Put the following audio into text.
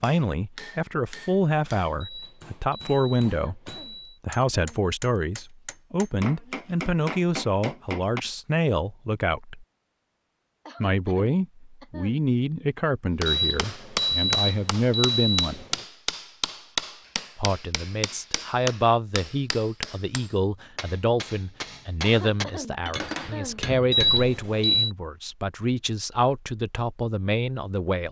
Finally, after a full half hour, the top floor window, the house had 4 stories, opened and Pinocchio saw a large snail look out. "My boy, we need a carpenter here, and I have never been one." Out in the midst, high above the he-goat or the eagle and the dolphin, and near them is the arrow. He is carried a great way inwards, but reaches out to the top of the mane of the whale.